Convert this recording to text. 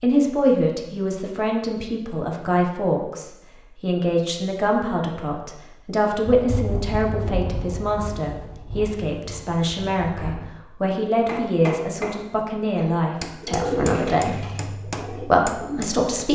In his boyhood, he was the friend and pupil of Guy Fawkes. He engaged in the Gunpowder Plot, and after witnessing the terrible fate of his master, he escaped to Spanish America, where he led for years a sort of buccaneer life. Tale for another day. Well, I stopped speaking.